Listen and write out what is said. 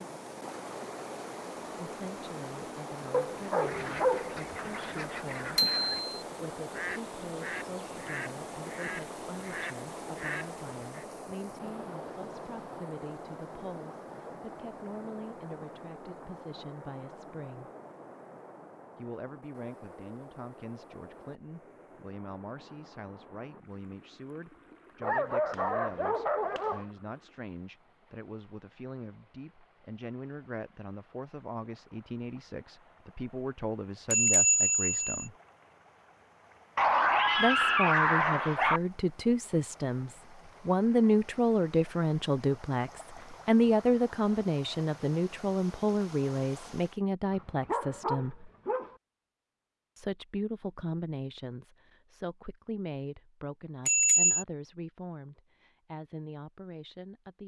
essentially of an alternative of horseshoe form, with its two poles close together and with its armature, a bar of iron, maintained in close proximity to the poles, but kept normally in a retracted position by a spring. He will ever be ranked with Daniel Tompkins, George Clinton, William L. Marcy, Silas Wright, William H. Seward, John D. Dix, and many others, and it is not strange that it was with a feeling of deep and genuine regret that on the 4th of August, 1886, the people were told of his sudden death at Greystone. Thus far, we have referred to two systems, one the neutral or differential duplex, and the other the combination of the neutral and polar relays, making a diplex system. Such beautiful combinations, so quickly made, broken up, and others reformed, as in the operation of the